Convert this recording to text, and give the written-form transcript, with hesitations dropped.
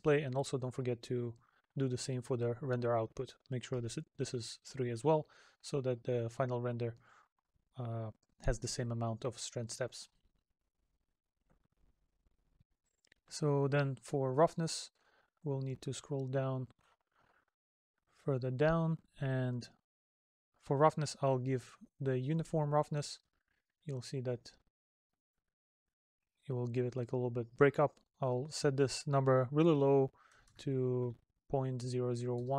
display, and also don't forget to do the same for the render output. Make sure this is 3 as well, so that the final render has the same amount of strand steps. So then for roughness, we'll need to scroll down further down, and for roughness I'll give the uniform roughness. You'll see that it will give it like a little bit breakup. I'll set this number really low to 0.001